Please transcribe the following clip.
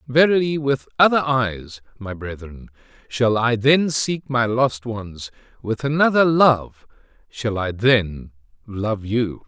Verily, with other eyes, my brethren, shall I then seek my lost ones, with another love shall I then love you.